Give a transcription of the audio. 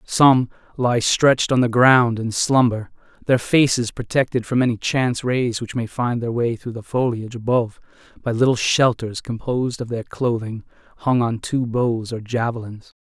Some lie stretched on the ground in slumber, their faces protected from any chance rays which may find their way through the foliage above by little shelters composed of their clothing hung on 2 bows or javelins.